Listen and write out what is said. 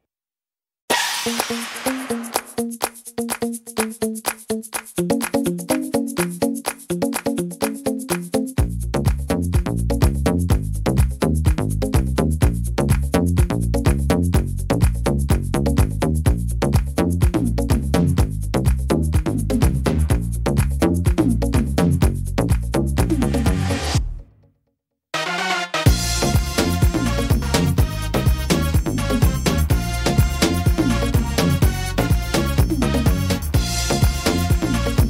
(no speech)